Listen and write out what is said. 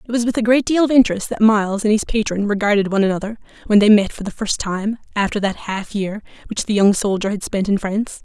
It was with a great deal of interest that Miles and his patron regarded one another when they met for the first time after that half-year which the young soldier had spent in France.